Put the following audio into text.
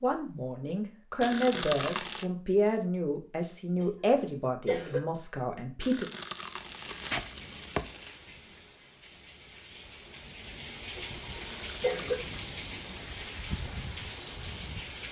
One morning, Colonel Berg, whom Pierre knew as he knew everybody in Moscow and Petersburg,